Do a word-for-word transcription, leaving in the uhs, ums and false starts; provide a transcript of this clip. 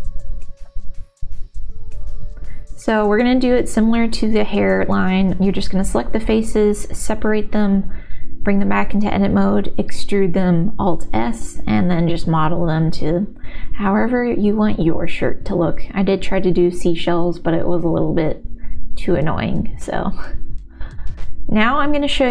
So we're going to do it similar to the hairline. You're just going to select the faces, separate them, bring them back into edit mode, extrude them, Alt S, and then just model them to however you want your shirt to look. I did try to do seashells, but it was a little bit too annoying. So now I'm going to show